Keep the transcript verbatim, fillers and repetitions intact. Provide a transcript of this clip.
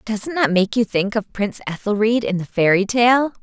Doesn't that make you think of Prince Ethelred in the fairy tale?